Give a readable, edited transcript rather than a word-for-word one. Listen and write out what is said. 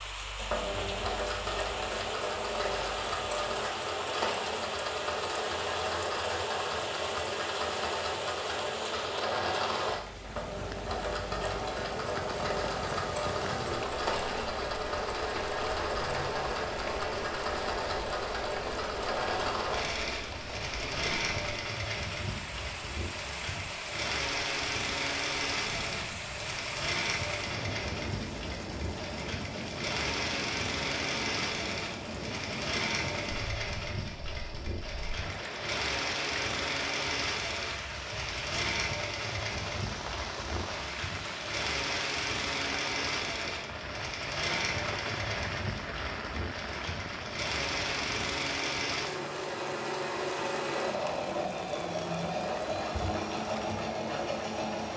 (no speech)